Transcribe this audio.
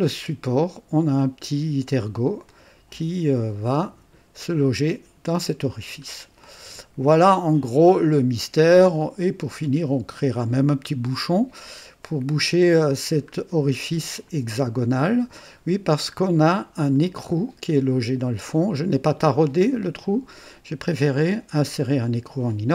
Le support, on a un petit ergot qui va se loger dans cet orifice. Voilà en gros le mystère, et pour finir on créera même un petit bouchon pour boucher cet orifice hexagonal. Oui, parce qu'on a un écrou qui est logé dans le fond. Je n'ai pas taraudé le trou, j'ai préféré insérer un écrou en inox.